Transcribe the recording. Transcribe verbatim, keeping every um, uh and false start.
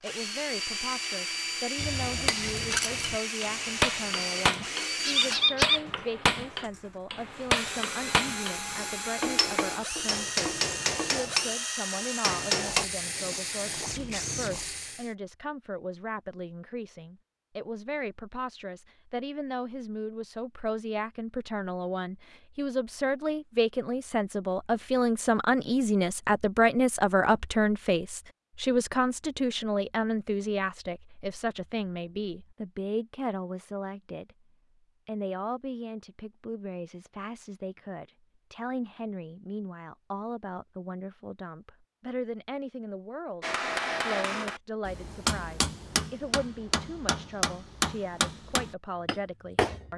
It was very preposterous that even though his view was so Proziac and paternal a one, he was absurdly, vacantly sensible of feeling some uneasiness at the brightness of her upturned face. She had stood somewhat in awe of Mister Dennis Vaublesort, even at first, and her discomfort was rapidly increasing. It was very preposterous that even though his mood was so Proziac and paternal a one, he was absurdly, vacantly sensible of feeling some uneasiness at the brightness of her upturned face. She was constitutionally unenthusiastic, if such a thing may be. The big kettle was selected, and they all began to pick blueberries as fast as they could, telling Henry, meanwhile, all about the wonderful dump. Better than anything in the world, glowing with delighted surprise. If it wouldn't be too much trouble, she added, quite apologetically.